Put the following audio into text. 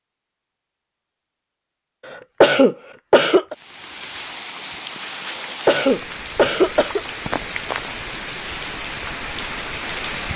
(no speech)